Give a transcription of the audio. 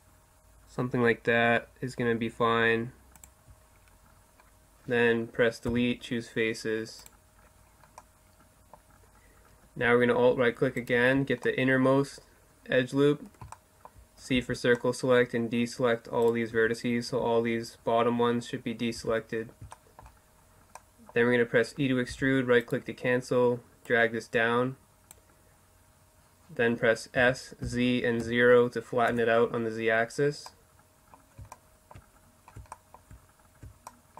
Something like that is going to be fine. Then press delete, choose faces. Now we're going to alt right click again, get the innermost edge loop, C for circle select, and deselect all these vertices, so all these bottom ones should be deselected. Then we're going to press E to extrude, right click to cancel, drag this down. Then press S, Z, and 0 to flatten it out on the Z axis.